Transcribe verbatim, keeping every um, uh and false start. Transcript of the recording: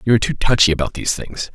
You're too touchy about these things.